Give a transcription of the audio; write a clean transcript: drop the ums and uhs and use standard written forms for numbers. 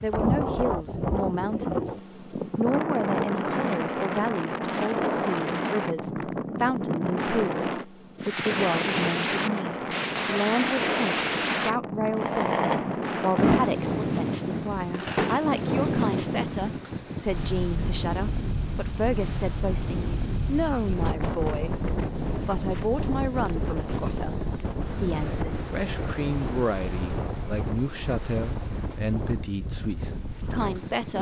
There were no hills nor mountains, nor were there any hollows or valleys to hold the seas and rivers, fountains and pools, which the world of men could need. The land was fenced with stout rail fences, while the paddocks were fenced with wire. "I like your kind better," said Jean with a shudder. But Fergus said boastingly, "No, my boy, but I bought my run from a squatter," he answered. Fresh cream variety like Neufchâtel and Petit Suisse. "Kind better!"